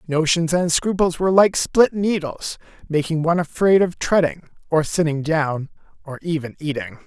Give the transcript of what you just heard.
Notions and scruples were like split needles, making one afraid of treading, or sitting down, or even eating.